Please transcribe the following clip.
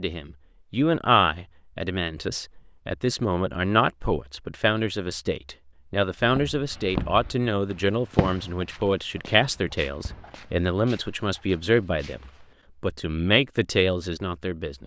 to him, "You and I, Adeimantus, at this moment are not poets, but founders of a state. Now the founders of a state ought to know the general forms in which poets should cast their tales, and the limits which must be observed by them; but to make the tales is not their business.